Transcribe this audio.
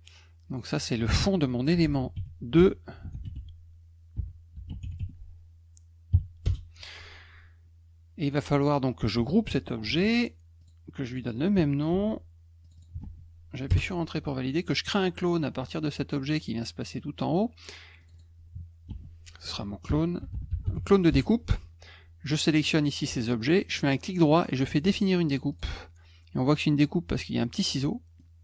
Donc ça c'est le fond de mon élément 2. Et il va falloir donc que je groupe cet objet, que je lui donne le même nom. J'appuie sur Entrée pour valider, que je crée un clone à partir de cet objet qui vient se passer tout en haut. Ce sera mon clone de découpe. Je sélectionne ici ces objets, je fais un clic droit et je fais définir une découpe. Et on voit que c'est une découpe parce qu'il y a un petit ciseau.